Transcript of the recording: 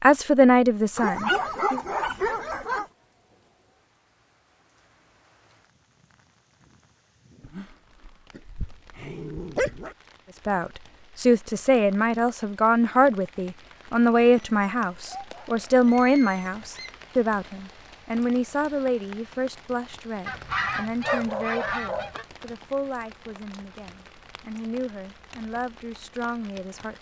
As for the Knight of the Sun, this bout, sooth to say, it might else have gone hard with thee on the way to my house, or still more in my house, about him. And when he saw the lady, he first blushed red, and then turned very pale, for the full life was in him again, and he knew her, and love grew strongly at his heart